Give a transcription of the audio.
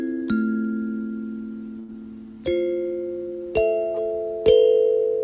(no speech)